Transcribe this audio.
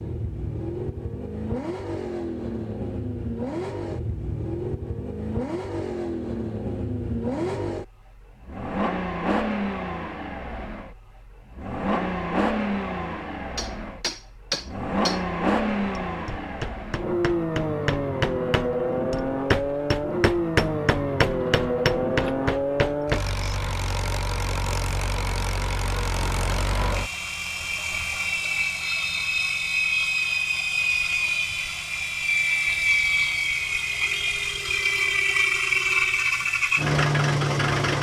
(no speech)